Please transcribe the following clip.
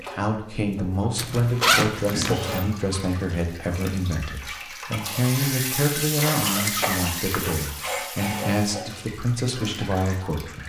out came the most splendid court dress that any dressmaker had ever invented, and carrying it carefully in her arms, she knocked at the door, and asked if the princess wished to buy a court dress.